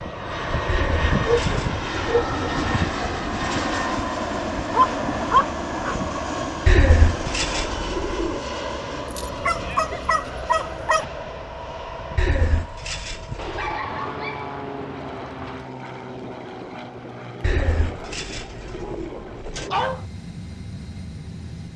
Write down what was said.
(no speech)